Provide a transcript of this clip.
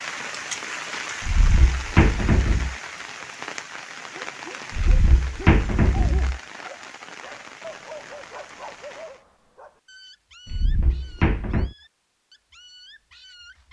(no speech)